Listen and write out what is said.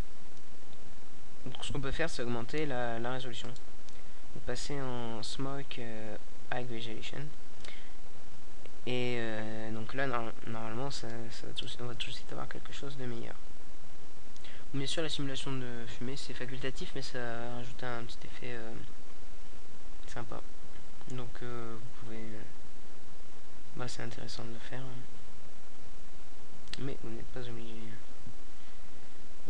Donc ce qu'on peut faire, c'est augmenter la résolution. Donc passer en Smoke High Resolution. Et donc là, normalement, on va tout de suite avoir quelque chose de meilleur. Bien sûr, la simulation de fumée, c'est facultatif, mais ça rajoute un petit effet sympa. Donc vous pouvez... c'est intéressant de le faire. Mais vous n'êtes pas obligé.